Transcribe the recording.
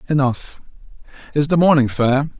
Enough. Is the morning fair?